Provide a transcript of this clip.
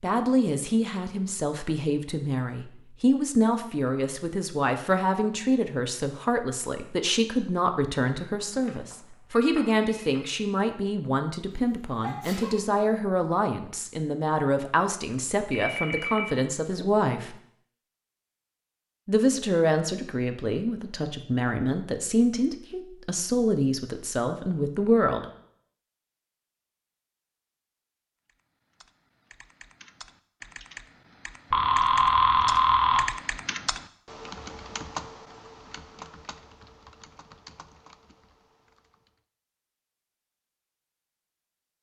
Badly as he had himself behaved to Mary, he was now furious with his wife for having treated her so heartlessly that she could not return to her service, for he began to think she might be one to depend upon and to desire her alliance in the matter of ousting Sepia from the confidence of his wife. The visitor answered agreeably, with a touch of merriment that seemed to indicate a soul at ease with itself and with the world.